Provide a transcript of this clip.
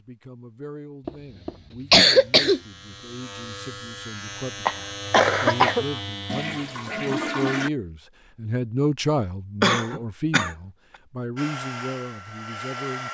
become a very old man, weak and wasted with age and sickness and decrepitude. They had lived 104 years, and had no child, male or female, by reason whereof he was ever